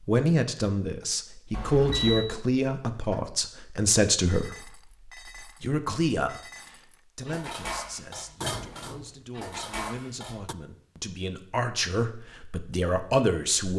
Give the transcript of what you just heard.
When he had done this, he called Euryclea apart and said to her, "Euryclea, Telemachus says not to close the doors of the women's apartment to be an archer, but there are others who